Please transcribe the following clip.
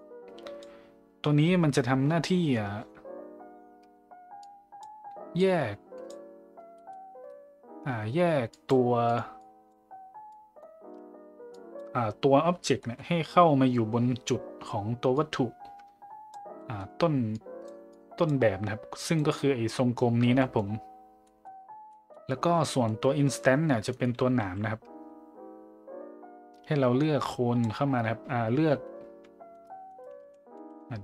ตัวนี้มันจะทำหน้าที่แยกตัวobject เนี่ยให้เข้ามาอยู่บนจุดของตัววัตถุต้นแบบนะครับซึ่งก็คือไอ้ทรงกลมนี้นะผมแล้วก็ส่วนตัว instant เนี่ยจะเป็นตัวหนามนะครับให้เราเลือกโคนเข้ามานะครับเลือก